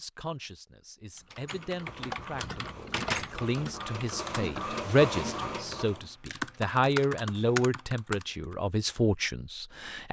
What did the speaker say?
consciousness is evidently practical. It clings to his faith, registers, so to speak, the higher and lower temperature of his fortunes,